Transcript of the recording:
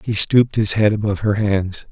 He stooped his head above her hands.